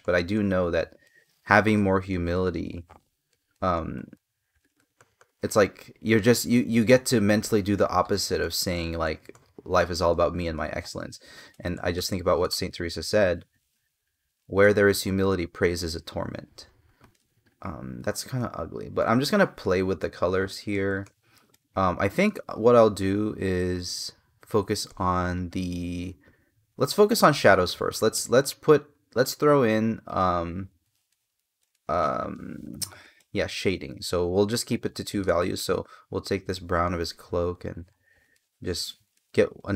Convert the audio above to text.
but I do know that having more humility, it's like you're just you get to mentally do the opposite of saying like life is all about me and my excellence. And I just think about what Saint Teresa said: where there is humility, praise is a torment. That's kind of ugly, but I'm just gonna play with the colors here. I think what I'll do is focus on the, let's focus on shadows first. Let's throw in yeah, shading. So we'll just keep it to 2 values. So we'll take this brown of his cloak and just get